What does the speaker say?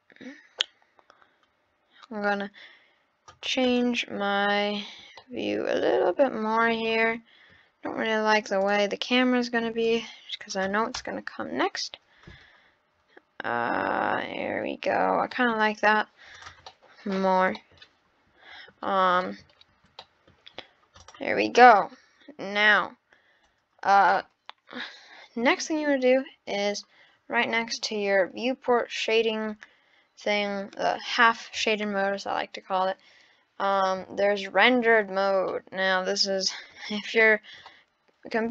I'm gonna change my view a little bit more here. Don't really like the way the camera is gonna be because I know it's gonna come next. There we go. I kind of like that more. There we go. Now, next thing you want to do is right next to your viewport shading thing, the half shaded mode as I like to call it, there's rendered mode. Now this is if your computer